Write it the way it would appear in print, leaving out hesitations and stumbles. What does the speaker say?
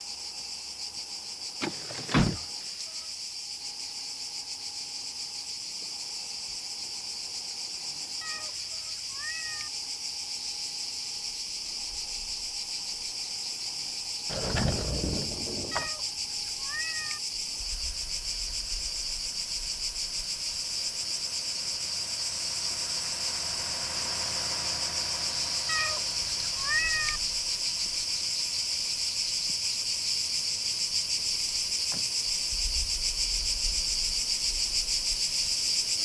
(no speech)